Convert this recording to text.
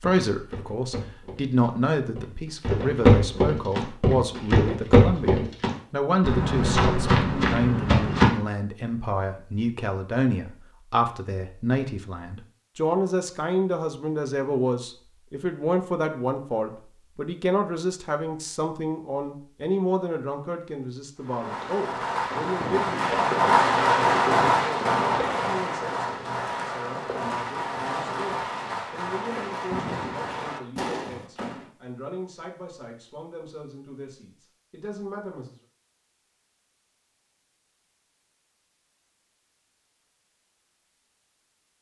Fraser, of course, did not know that the peaceful river they spoke of was really the Columbia. No wonder the two Scotsmen named the inland empire New Caledonia, after their native land. John is as kind a husband as ever was, if it weren't for that one fault. But he cannot resist having something on any more than a drunkard can resist the bar. And running side by side swung themselves into their seats. It doesn't matter, Mrs.